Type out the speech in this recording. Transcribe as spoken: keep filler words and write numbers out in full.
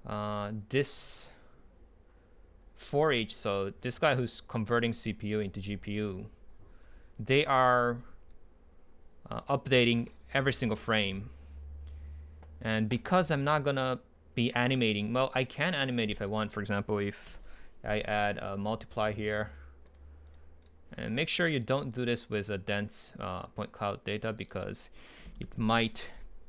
uh, this for each, so this guy who's converting C P U into G P U, they are uh, updating every single frame. And because I'm not gonna be animating, well, I can animate if I want. For example, if I add a multiply here, and make sure you don't do this with a dense uh, point cloud data, because it might